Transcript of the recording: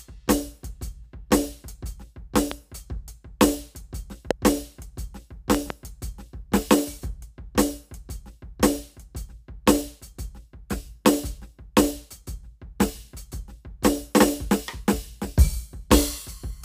(no speech)